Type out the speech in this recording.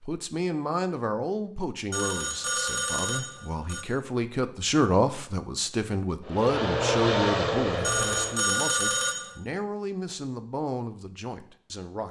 "Puts me in mind of our old poaching rows," said Father, while he carefully cut the shirt off that was stiffened with blood and showed where the bullet had passed through the muscle, narrowly missing the bone of the joint and rock.